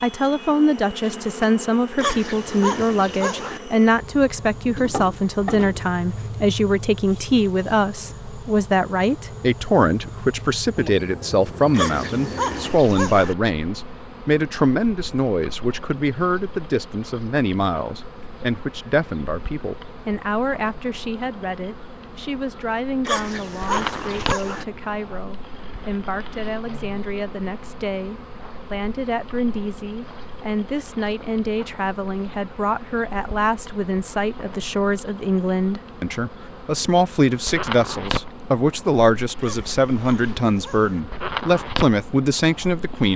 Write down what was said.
I telephoned the Duchess to send some of her people to meet your luggage and not to expect you herself until dinner time, as you were taking tea with us. Was that right?" A torrent, which precipitated itself from the mountain, swollen by the rains, made a tremendous noise which could be heard at the distance of many miles, and which deafened our people. An hour after she had read it, she was driving down the long straight road to Cairo, embarked at Alexandria the next day, landed at Brindisi, and this night and day travelling had brought her at last within sight of the shores of England. A small fleet of 6 vessels, of which the largest was of 700 tons burden, left Plymouth with the sanction of the Queen